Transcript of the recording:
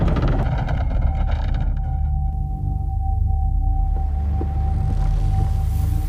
(no speech)